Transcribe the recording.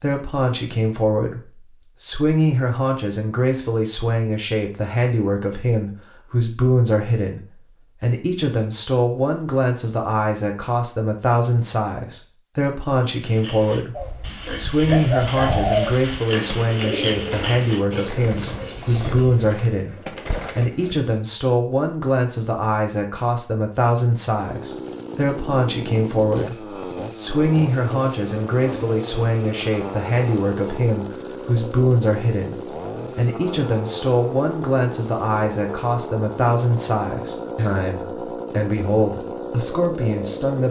Thereupon she came forward, swinging her haunches and gracefully swaying a shape the handiwork of him whose boons are hidden, and each of them stole one glance of the eyes that cost them 1,000 sighs. Thereupon she came forward, swinging her haunches and gracefully swaying a shape the handiwork of him whose boons are hidden, and each of them stole one glance of the eyes that cost them 1,000 sighs. Thereupon she came forward, swinging her haunches and gracefully swaying a shape the handiwork of him whose boons are hidden, and each of them stole one glance of the eyes that cost them 1,000 sighs. And behold, a scorpion stung the